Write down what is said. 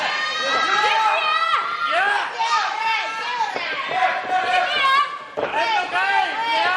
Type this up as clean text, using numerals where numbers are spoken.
(no speech)